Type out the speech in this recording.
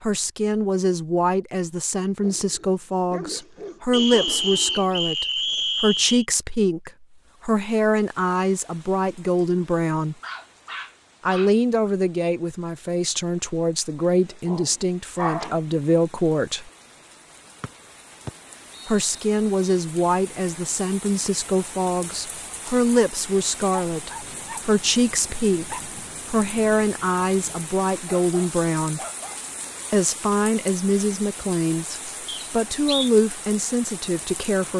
Her skin was as white as the San Francisco fogs. Her lips were scarlet, her cheeks pink, her hair and eyes a bright golden brown. I leaned over the gate with my face turned towards the great indistinct front of DeVille Court. Her skin was as white as the San Francisco fogs. Her lips were scarlet, her cheeks pink, her hair and eyes a bright golden brown. As fine as Mrs. McLean's, but too aloof and sensitive to care for